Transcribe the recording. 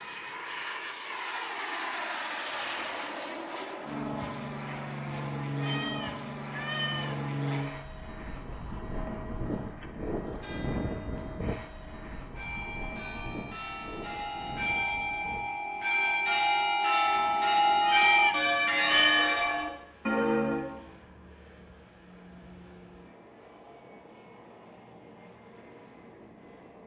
(no speech)